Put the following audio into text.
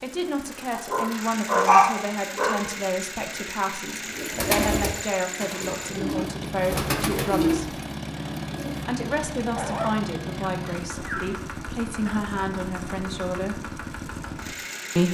It did not occur to any one of them until they had returned to their respective houses that they had left J. Alfredi locked in the haunted abode of the two brothers. "And it rests with us to find it," replied Grace softly, placing her hand on her friend's shoulder.